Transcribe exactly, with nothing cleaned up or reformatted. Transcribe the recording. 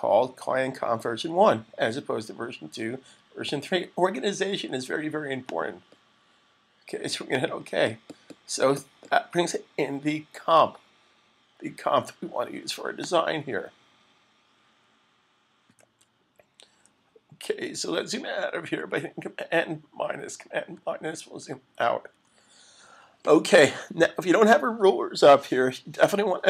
called Client-Conf version one as opposed to version two, version three. Organization is very, very important. Okay, so we're going to hit OK. So that brings in the comp, the comp that we want to use for our design here. Okay, so let's zoom out of here by hitting Command minus, Command minus, we'll zoom out. Okay, now if you don't have your rulers up here, you definitely want